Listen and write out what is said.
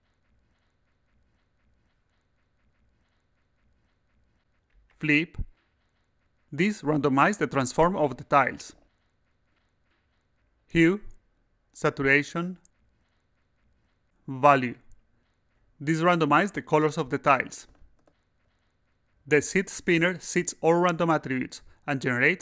Flip. This randomizes the transform of the tiles. Hue, saturation, value. This randomizes the colors of the tiles. The seed spinner seeds all random attributes and generates